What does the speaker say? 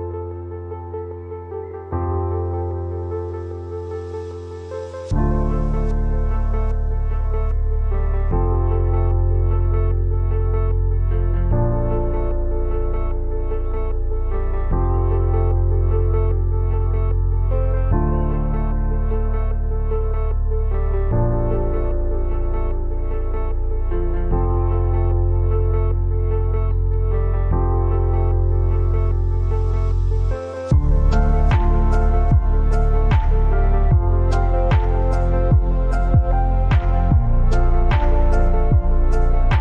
(no speech)